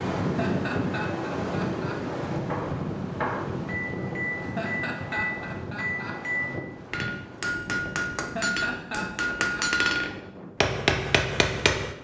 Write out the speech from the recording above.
(no speech)